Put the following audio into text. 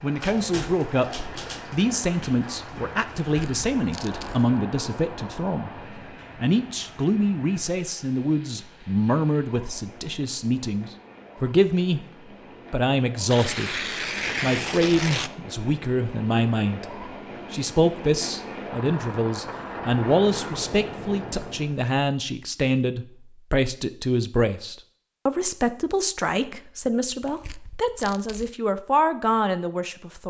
When the council broke up, these sentiments were actively disseminated among the disaffected throng, and each gloomy recess in the woods murmured with seditious meetings, "Forgive me, but I am exhausted. My frame is weaker than my mind." She spoke this at intervals, and Wallace, respectfully touching the hand she extended, pressed it to his breast. "A respectable strike," said Mr. Bell. "That sounds as if you were far gone in the worship of Thor."